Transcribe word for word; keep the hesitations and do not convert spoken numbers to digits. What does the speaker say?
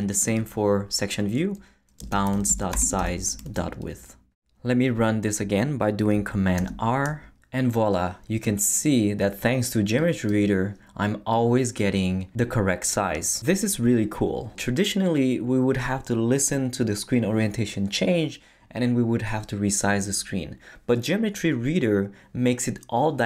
And the same for section view, bounds.size.width. Let me run this again by doing Command R, and voila, you can see that thanks to Geometry Reader, I'm always getting the correct size. This is really cool. Traditionally, we would have to listen to the screen orientation change, and then we would have to resize the screen. But Geometry Reader makes it all